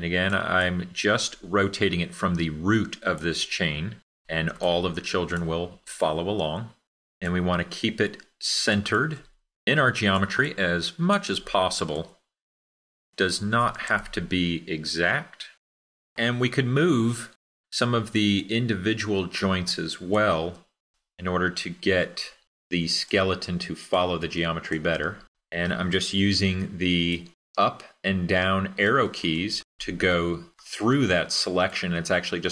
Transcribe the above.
Again, I'm just rotating it from the root of this chain, and all of the children will follow along. And we want to keep it centered in our geometry as much as possible. Does not have to be exact. And we could move some of the individual joints as well in order to get the skeleton to follow the geometry better. And I'm just using the up and down arrow keys to go through that selection. It's actually just